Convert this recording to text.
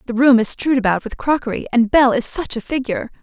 The room is strewed about with crockery, and Belle is such a figure.